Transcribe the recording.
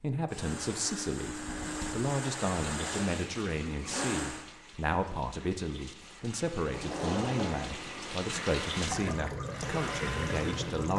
Inhabitants of Sicily, the largest island of the Mediterranean Sea, now a part of Italy and separated from the mainland by the Strait of Messina. Culture engaged the